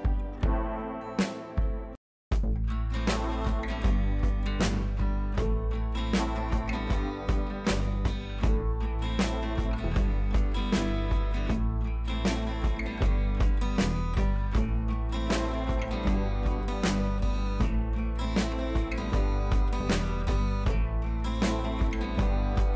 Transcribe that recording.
(no speech)